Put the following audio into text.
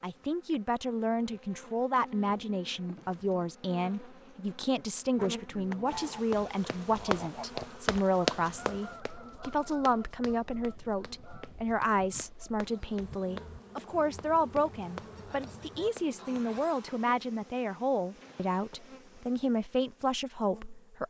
I think you'd better learn to control that imagination of yours, Anne, if you can't distinguish between what is real and what isn't," said Marilla crossly. She felt a lump coming up in her throat, and her eyes smarted painfully. "Of course, they're all broken, but it's the easiest thing in the world to imagine that they are whole." Then came a faint flush of hope. Her